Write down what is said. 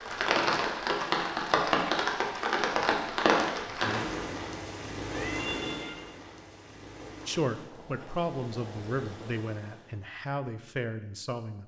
Short, what problems of the river they went at and how they fared in solving them.